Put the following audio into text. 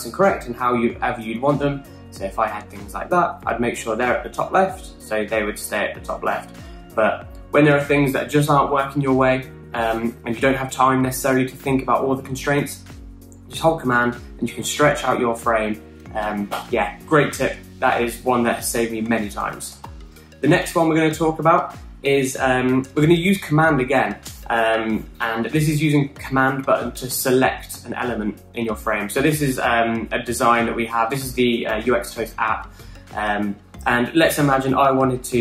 and correct and however you'd want them. So if I had things like that, I'd make sure they're at the top left, so they would stay at the top left. But when there are things that just aren't working your way, and you don't have time necessarily to think about all the constraints, just hold command and you can stretch out your frame. Yeah, great tip. That is one that has saved me many times. The next one we're going to talk about is we're going to use command again. And this is using command button to select an element in your frame. So this is a design that we have. This is the UX Toast app. And let's imagine I wanted to